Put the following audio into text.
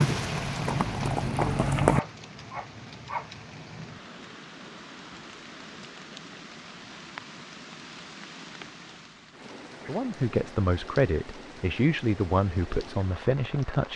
The one who gets the most credit is usually the one who puts on the finishing touches.